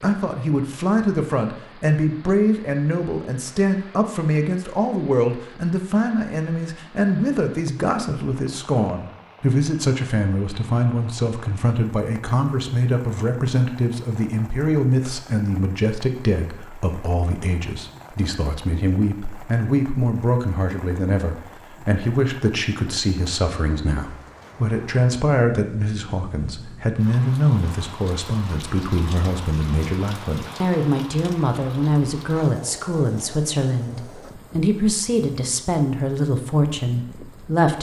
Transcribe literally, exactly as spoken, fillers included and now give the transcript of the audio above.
I thought he would fly to the front and be brave and noble and stand up for me against all the world and defy my enemies and wither these gossips with his scorn. To visit such a family was to find oneself confronted by a congress made up of representatives of the imperial myths and the majestic dead of all the ages. These thoughts made him weep, and weep more broken-heartedly than ever, and he wished that she could see his sufferings now. But it transpired that Missus Hawkins had never known of this correspondence between her husband and Major Lackland. I married my dear mother when I was a girl at school in Switzerland, and he proceeded to spend her little fortune, left